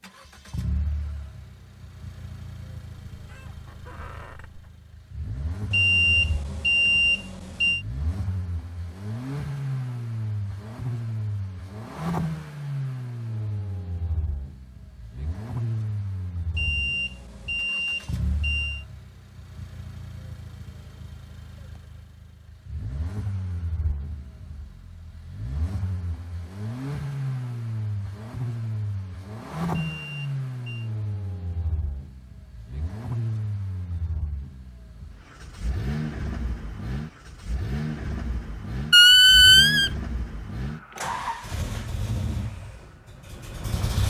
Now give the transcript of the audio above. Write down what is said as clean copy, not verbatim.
(no speech)